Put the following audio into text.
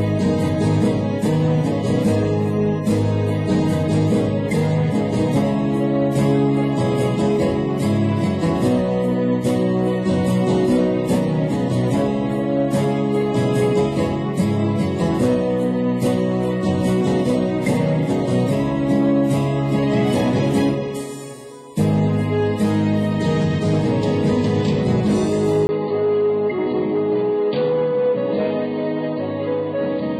(no speech)